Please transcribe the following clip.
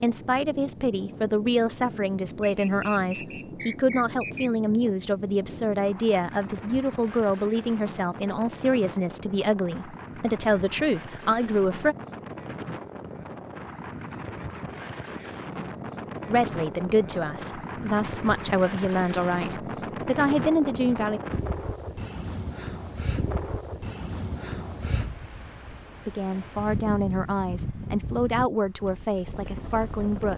In spite of his pity for the real suffering displayed in her eyes, he could not help feeling amused over the absurd idea of this beautiful girl believing herself in all seriousness to be ugly. And to tell the truth, I grew afraid readily than good to us. Thus much, however, he learned aright, that I had been in the June Valley began far down in her eyes and flowed outward to her face like a sparkling brook.